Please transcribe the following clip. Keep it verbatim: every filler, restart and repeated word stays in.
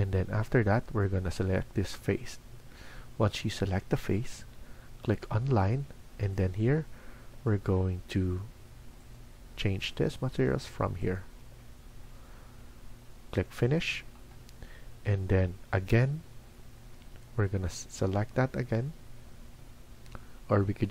And then after that, we're going to select this face. Once you select the face, click on line, and then here we're going to change this materials from here. Click finish, and then again we're gonna select that again, or we could